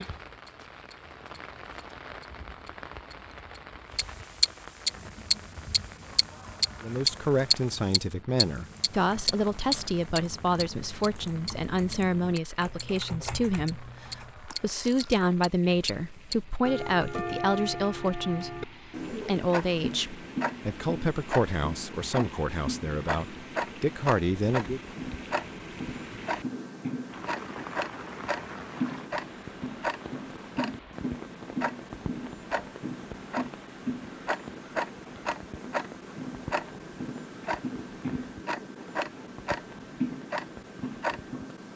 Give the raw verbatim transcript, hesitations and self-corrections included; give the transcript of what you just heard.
in the most correct and scientific manner. Thus, a little testy about his father's misfortunes and unceremonious applications to him, was soothed down by the Major, who pointed out that the elder's ill fortunes and old age. At Culpeper Courthouse, or some courthouse thereabout, Dick Hardy, then a good...